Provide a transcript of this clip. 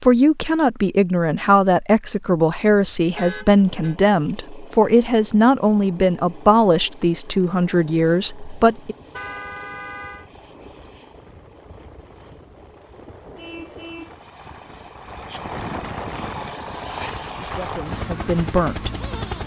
For you cannot be ignorant how that execrable heresy has been condemned, for it has not only been abolished these 200 years, but weapons have been burnt.